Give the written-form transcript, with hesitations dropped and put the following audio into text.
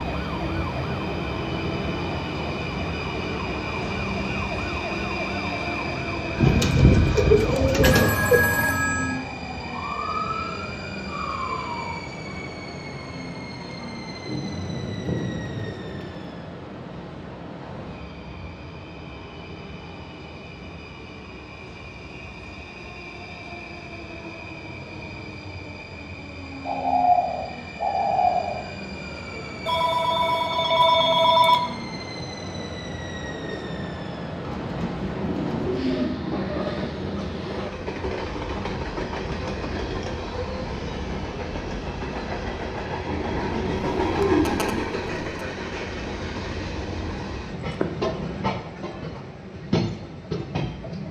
(no speech)